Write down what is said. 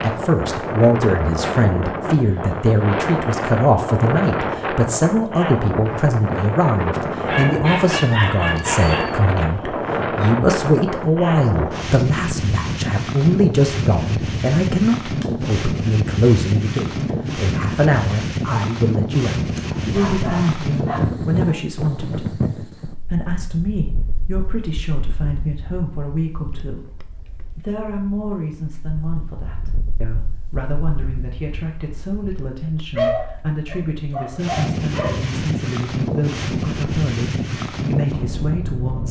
At first, Walter and his friend feared that their retreat was cut off for the night, but several other people presently arrived, and the officer on guard said, coming out, "You must wait a while. The last batch have only just gone, and I cannot keep opening and closing the gate. In half an hour, I will let you out." "You will be fine whenever she's wanted. And as to me, you're pretty sure to find me at home for a week or two. There are more reasons than one for that." Rather wondering that he attracted so little attention, and attributing the circumstantial insensibility of those who got up early, he made his way towards